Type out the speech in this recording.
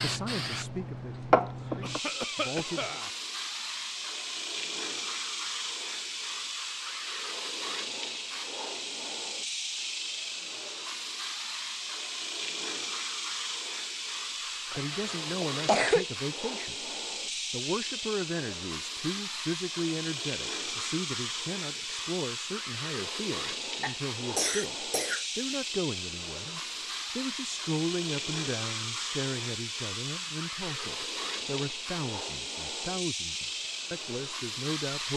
The scientists speak of the vaulted... But he doesn't know enough to take a vacation. The worshipper of energy is too physically energetic to see that he cannot explore certain higher fields until he is still. They were not going anywhere. They were just strolling up and down, staring at each other, and talking. There were thousands and thousands of... Checklist is no doubt